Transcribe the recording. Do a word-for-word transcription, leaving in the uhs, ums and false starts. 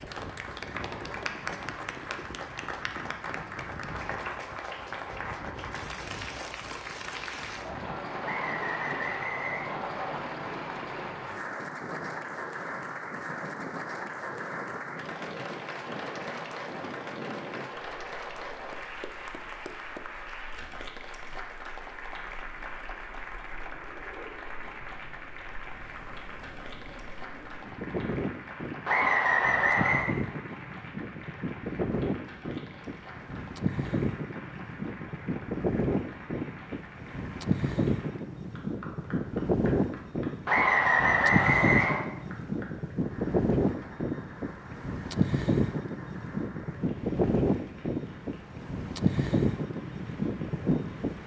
(no speech)